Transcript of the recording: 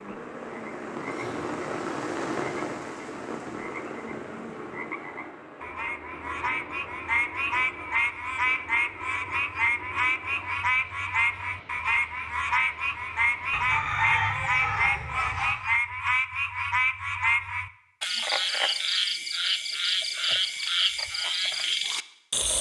(no speech)